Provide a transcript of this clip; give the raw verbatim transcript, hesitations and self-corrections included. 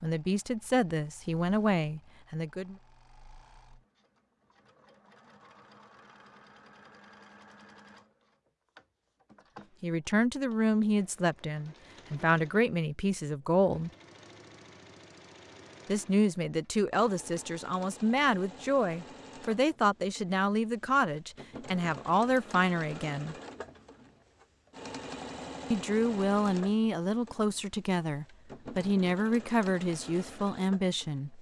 When the beast had said this, he went away, and the good He returned to the room he had slept in, and found a great many pieces of gold. This news made the two eldest sisters almost mad with joy, for they thought they should now leave the cottage and have all their finery again. He drew Will and me a little closer together, but he never recovered his youthful ambition.